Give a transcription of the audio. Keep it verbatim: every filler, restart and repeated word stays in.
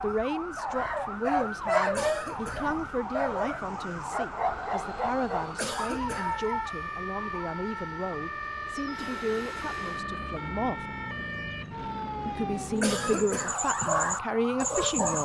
The reins dropped from William's hand. He clung for dear life onto his seat as the caravan, swaying and jolting along the uneven road, seemed to be doing its utmost to fling him off. It could be seen the figure of a fat man carrying a fishing rod.